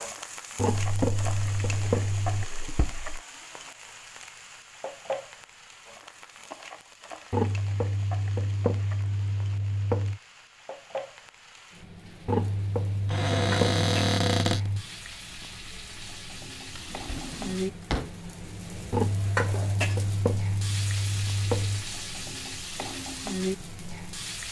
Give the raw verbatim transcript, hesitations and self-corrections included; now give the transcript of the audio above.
Mm-hmm.